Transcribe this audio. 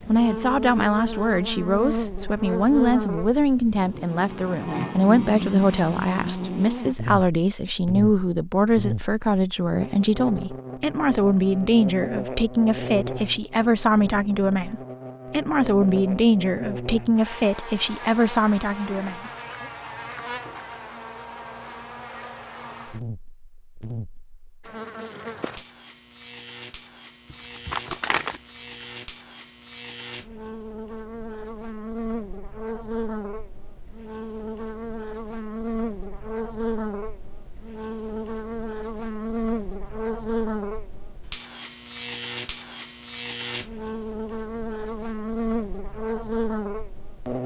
When I had sobbed out my last words, she rose, swept me one glance of withering contempt, and left the room. When I went back to the hotel, I asked Mrs. Allardyce if she knew who the boarders at Fir Cottage were, and she told me. Aunt Martha would be in danger of taking a fit if she ever saw me talking to a man. Aunt Martha would be in danger of taking a fit if she ever saw me talking to a man.